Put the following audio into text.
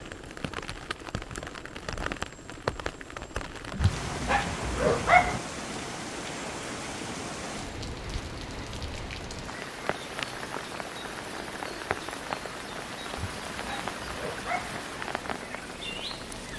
(no speech)